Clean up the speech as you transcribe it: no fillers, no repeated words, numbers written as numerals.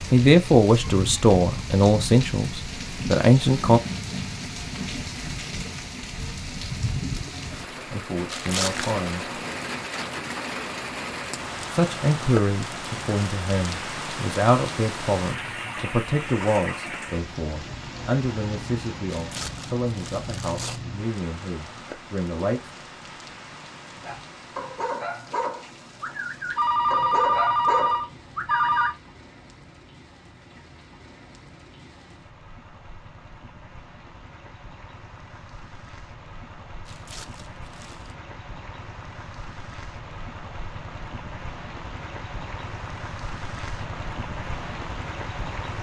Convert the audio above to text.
He therefore wished to restore, in all essentials, the ancient Such inquiry according to him was out of their province. The protector was, therefore, under the necessity of filling his upper house with medium head during the late